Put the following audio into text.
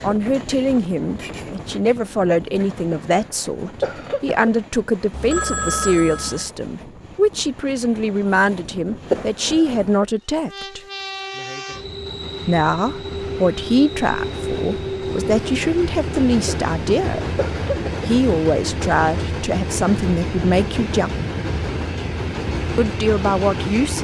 On her telling him that she never followed anything of that sort, he undertook a defense of the serial system, which she presently reminded him that she had not attacked. Now, what he tried for was that you shouldn't have the least idea. He always tried to have something that would make you jump. Good deal by what you said.